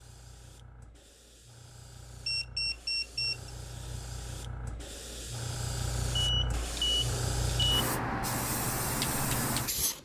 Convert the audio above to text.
(no speech)